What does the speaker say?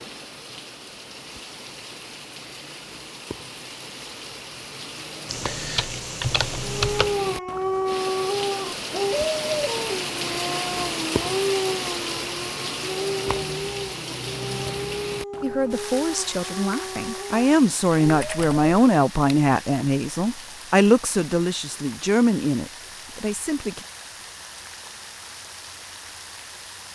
You heard the forest children laughing. I am sorry not to wear my own alpine hat, Aunt Hazel. I look so deliciously German in it, but I simply can't.